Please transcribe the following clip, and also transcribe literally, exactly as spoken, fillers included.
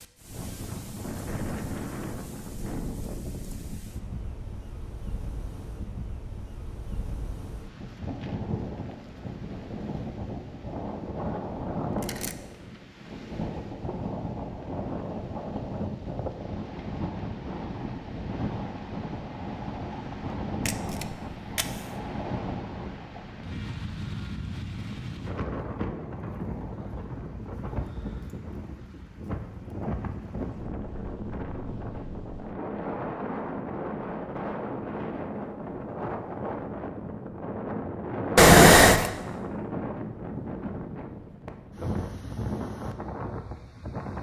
(no speech)